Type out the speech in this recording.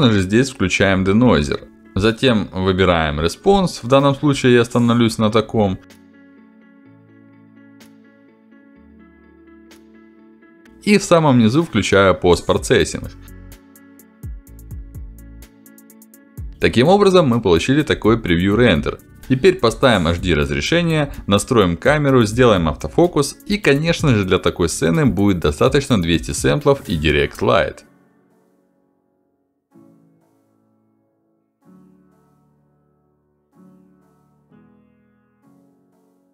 же здесь включаем Denoiser. Затем выбираем Response. В данном случае я остановлюсь на таком. И в самом низу включаю Post Processing. Таким образом мы получили такой превью рендер. Теперь поставим HD разрешение, настроим камеру, сделаем автофокус. И конечно же для такой сцены будет достаточно 200 сэмплов и Direct Light.